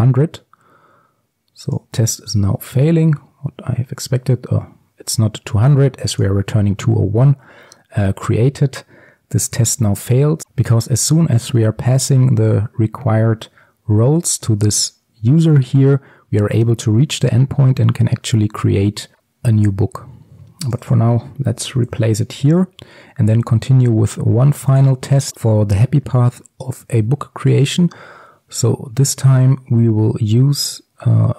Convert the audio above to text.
100. So test is now failing, what I have expected. It's not 200 as we are returning 201 created. This test now failed because as soon as we are passing the required roles to this user here, we are able to reach the endpoint and can actually create a new book. But for now, let's replace it here and then continue with one final test for the happy path of a book creation. So this time we will use